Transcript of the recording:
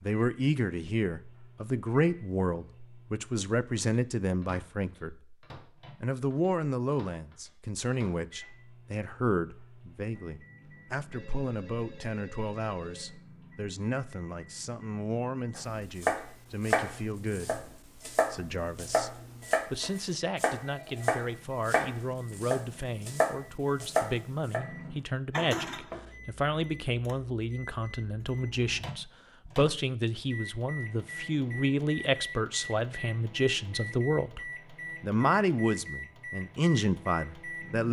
They were eager to hear of the great world which was represented to them by Frankfurt, and of the war in the lowlands, concerning which they had heard vaguely. After pulling a boat 10 or 12 hours, there's nothing like something warm inside you to make you feel good, said Jarvis. But since his act did not get him very far either on the road to fame or towards the big money, he turned to magic, and finally became one of the leading continental magicians, boasting that he was one of the few really expert sleight-of-hand magicians of the world. The mighty woodsman and engine fighter